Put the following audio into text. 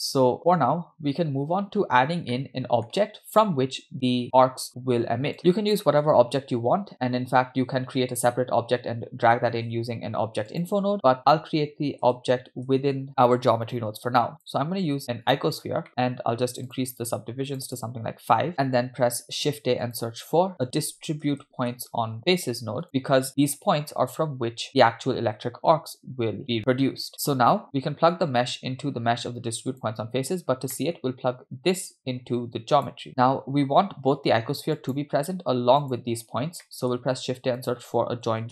So for now, we can move on to adding in an object from which the arcs will emit. You can use whatever object you want, and in fact, you can create a separate object and drag that in using an object info node, but I'll create the object within our geometry nodes for now. So I'm going to use an icosphere, and I'll just increase the subdivisions to something like 5, and then press Shift-A and search for a distribute points on faces node, because these points are from which the actual electric arcs will be produced. So now we can plug the mesh into the mesh of the distribute points on faces, but to see it, we'll plug this into the geometry. Now we want both the icosphere to be present along with these points, so we'll press Shift-A and search for a join